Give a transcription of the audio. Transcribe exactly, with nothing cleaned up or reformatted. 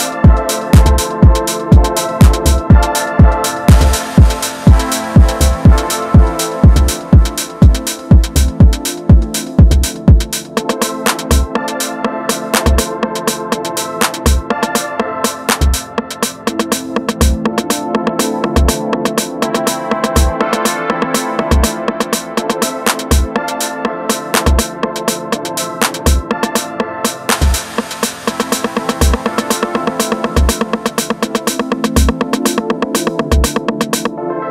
(no speech)